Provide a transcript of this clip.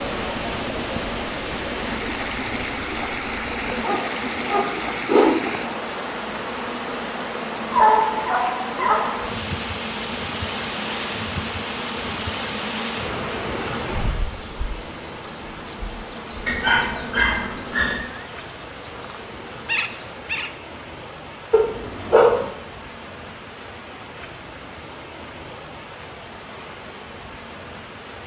(no speech)